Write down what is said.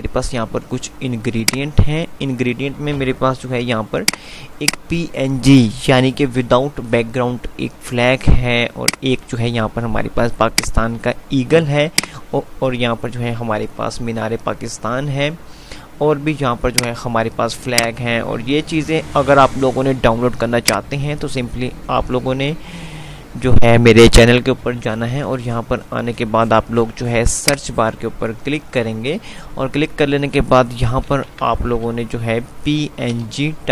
मेरे पास यहाँ पर कुछ इंग्रेडिएंट हैं। इंग्रेडिएंट में मेरे पास जो है यहाँ पर एक PNG यानी कि विदाउट बैकग्राउंड एक फ्लैग है, और एक जो है यहाँ पर हमारे पास पाकिस्तान का ईगल है, और यहाँ पर जो है हमारे पास मीनार पाकिस्तान है, और भी यहाँ पर जो है हमारे पास फ्लैग हैं। और ये चीज़ें अगर आप लोगों ने डाउनलोड करना चाहते हैं तो सिंपली आप लोगों ने जो है मेरे चैनल के ऊपर जाना है, और यहाँ पर आने के बाद आप लोग जो है सर्च बार के ऊपर क्लिक करेंगे, और क्लिक कर लेने के बाद यहाँ पर आप लोगों ने जो है PNG